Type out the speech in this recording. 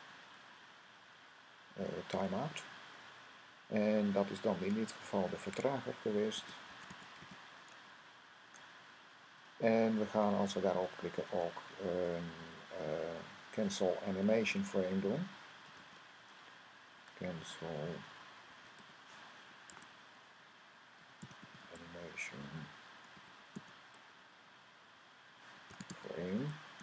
time-out. En dat is dan in dit geval de vertrager geweest. En we gaan, als we daarop klikken, ook cancel animation frame doen. Cancel animation frame.